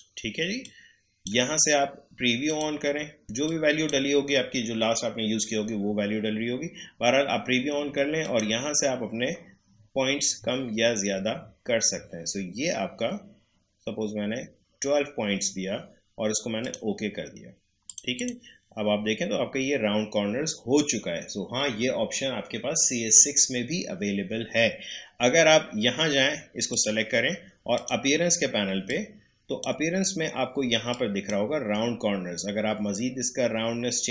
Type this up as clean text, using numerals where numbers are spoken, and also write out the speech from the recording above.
ठीक है जी। यहाँ से आप प्रीव्यू ऑन करें, जो भी वैल्यू डली होगी आपकी, जो लास्ट आपने यूज़ की होगी वो वैल्यू डल रही होगी। बहरहाल आप प्रीव्यू ऑन कर लें और यहाँ से आप अपने पॉइंट्स कम या ज़्यादा कर सकते हैं। सो ये आपका, सपोज मैंने 12 पॉइंट्स दिया और इसको मैंने ओके कर दिया, ठीक है। अब आप देखें तो आपका ये राउंड कॉर्नर्स हो चुका है। सो हाँ, ये ऑप्शन आपके पास CS6 में भी अवेलेबल है। अगर आप यहाँ जाएं, इसको सेलेक्ट करें और अपीयरेंस के पैनल पे, तो अपीयरेंस में आपको यहाँ पर दिख रहा होगा राउंड कॉर्नर्स। अगर आप मजीद इसका राउंडनेस